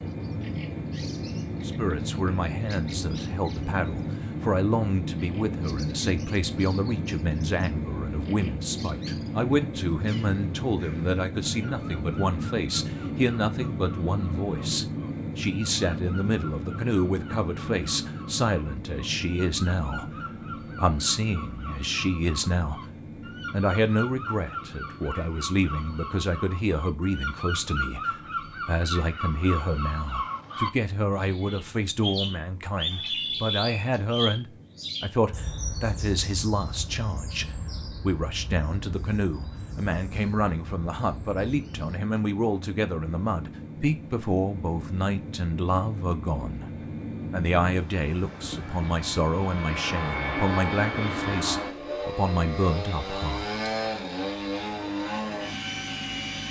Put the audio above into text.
Spirits were in my hands that held the paddle, for I longed to be with her in a safe place beyond the reach of men's anger and of women's spite. I went to him and told him that I could see nothing but one face, hear nothing but one voice. She sat in the middle of the canoe with covered face, silent as she is now, unseeing as she is now, and I had no regret at what I was leaving because I could hear her breathing close to me, as I can hear her now. To get her I would have faced all mankind, but I had her, and I thought, that is his last charge. We rushed down to the canoe. A man came running from the hut, but I leaped on him and we rolled together in the mud. Peak before both night and love are gone, and the eye of day looks upon my sorrow and my shame, upon my blackened face, upon my burnt up heart.